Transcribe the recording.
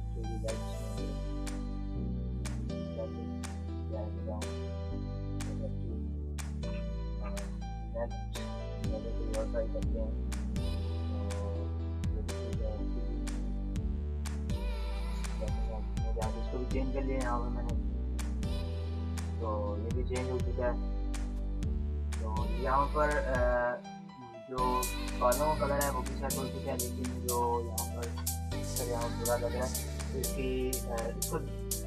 Actually, that's drag it down so that you next negative or right again. इसको भी change कर लिया यहाँ पर मैंने, तो ये भी चेंज हो चुका है। तो यहाँ पर जो बालों का कलर है वो भी सेट हो चुका है, लेकिन जो यहाँ पर सर यहाँ बुरा लग रहा है, क्योंकि इसको